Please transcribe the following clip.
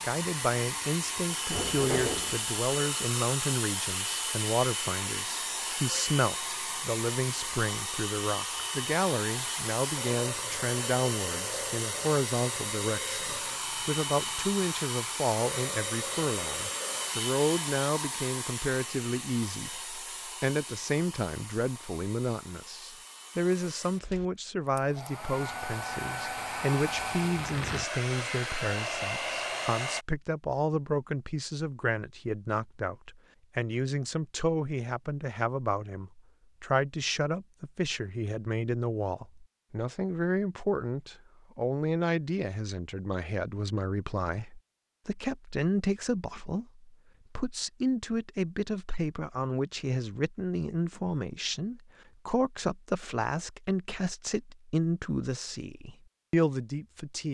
guided by an instinct peculiar to the dwellers in mountain regions and water-finders. He smelt the living spring through the rock. The gallery now began to trend downwards in a horizontal direction, with about 2 inches of fall in every furlong. The road now became comparatively easy, and at the same time dreadfully monotonous. There is a something which survives deposed princes, and which feeds and sustains their parasites. Hans picked up all the broken pieces of granite he had knocked out, and using some tow he happened to have about him, tried to shut up the fissure he had made in the wall. "Nothing very important, only an idea has entered my head," was my reply. The captain takes a bottle, puts into it a bit of paper on which he has written the information, corks up the flask, and casts it into the sea. Feel the deep fatigue